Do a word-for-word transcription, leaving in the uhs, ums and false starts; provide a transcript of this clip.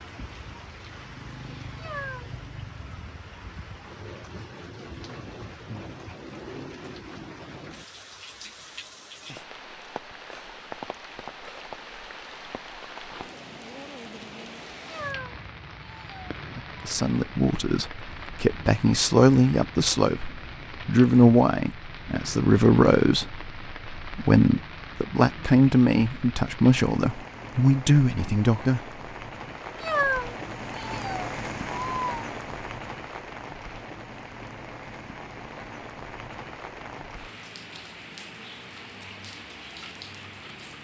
The sunlit waters kept backing slowly up the slope, driven away as the river rose. When the black came to me and touched my shoulder. "Can we do anything, Doctor?"